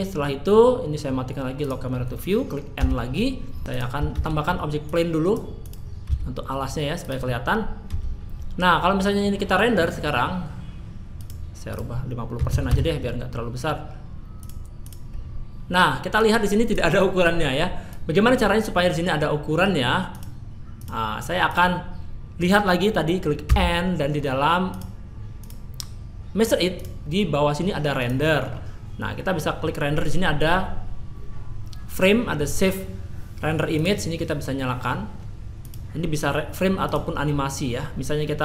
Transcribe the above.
Setelah itu ini saya matikan lagi lock camera to view, klik N lagi. Saya akan tambahkan objek plane dulu untuk alasnya ya supaya kelihatan. Nah kalau misalnya ini kita render sekarang, saya rubah 50% aja deh biar nggak terlalu besar. Nah kita lihat di sini tidak ada ukurannya ya. Bagaimana caranya supaya di sini ada ukurannya? Nah, saya akan lihat lagi tadi, klik N, dan di dalam measure it di bawah sini ada render. Nah, kita bisa klik render, di sini ada frame, ada save render image, ini kita bisa nyalakan. Ini bisa frame ataupun animasi ya. Misalnya kita